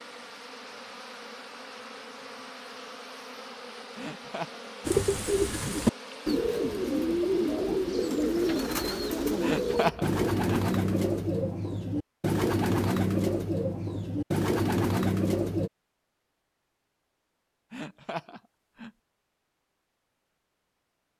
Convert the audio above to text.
(no speech)